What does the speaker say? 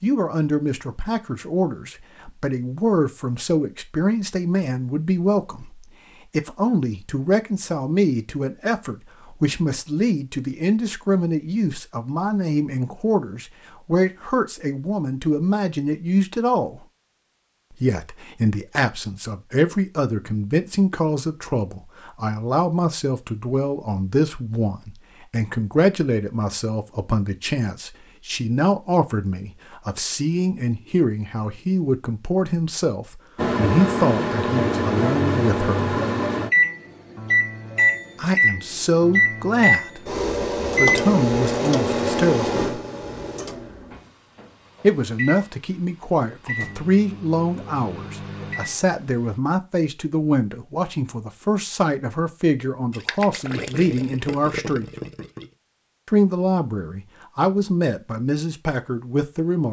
You are under Mr. Packer's orders, but a word from so experienced a man would be welcome, if only to reconcile me to an effort which must lead to the indiscriminate use of my name in quarters where it hurts a woman to imagine it used at all. Yet, in the absence of every other convincing cause of trouble, I allowed myself to dwell on this one, and congratulated myself upon the chance she now offered me of seeing and hearing how he would comport himself when he thought that he was alone with her. "I am so glad." Her tone was almost hysterical. It was enough to keep me quiet for the 3 long hours. I sat there with my face to the window, watching for the first sight of her figure on the crossing leading into our street. Entering the library, I was met by Mrs. Packard with the remark,